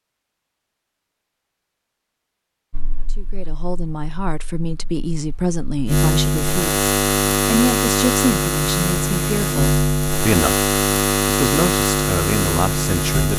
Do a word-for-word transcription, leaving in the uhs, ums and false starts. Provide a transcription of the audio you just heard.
Too great a hold in my heart for me to be easy presently if I should refuse. And yet this gypsy information makes me fearful. Be enough. It was noticed early in the last century that